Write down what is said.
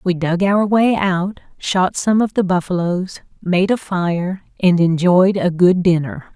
We dug our way out, shot some of the buffaloes, made a fire, and enjoyed a good dinner.